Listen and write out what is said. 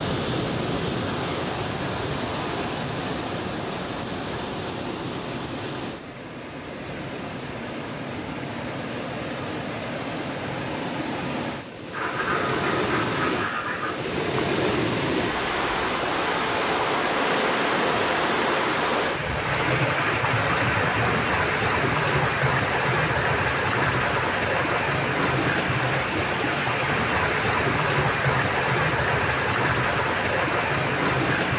(no speech)